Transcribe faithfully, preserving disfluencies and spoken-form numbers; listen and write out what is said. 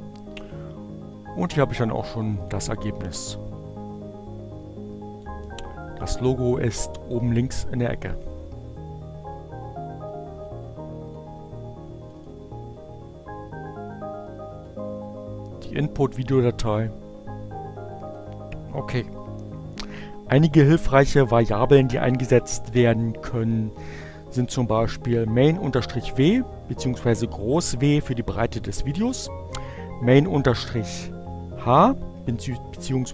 Und hier habe ich dann auch schon das Ergebnis. Das Logo ist oben links in der Ecke. Die Input-Videodatei. Okay. Einige hilfreiche Variablen, die eingesetzt werden können, sind zum Beispiel main-w bzw. groß W für die Breite des Videos, main-h bzw.